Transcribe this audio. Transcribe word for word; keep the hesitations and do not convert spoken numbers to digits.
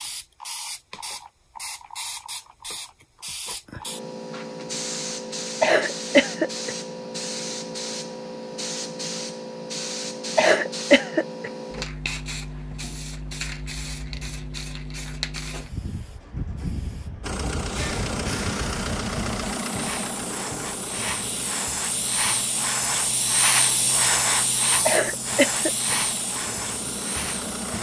(no speech)